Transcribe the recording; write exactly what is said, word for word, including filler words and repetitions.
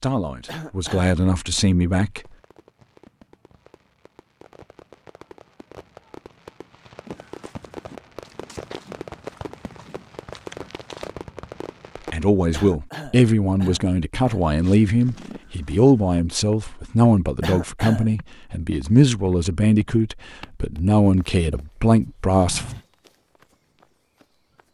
Starlight was glad enough to see me back. And always will. Everyone was going to cut away and leave him. He'd be all by himself, with no one but the dog for company, and be as miserable as a bandicoot, but no one cared a blank brass